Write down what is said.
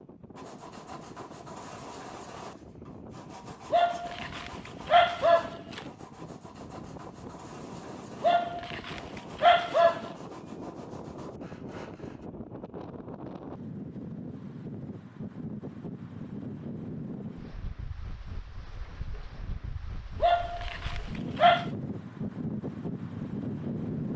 (no speech)